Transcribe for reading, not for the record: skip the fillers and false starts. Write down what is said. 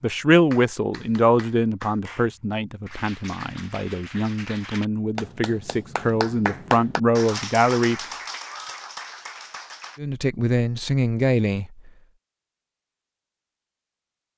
The shrill whistle indulged in upon the first night of a pantomime by those young gentlemen with the figure 6 curls in the front row of the gallery. Lunatic within, singing gaily.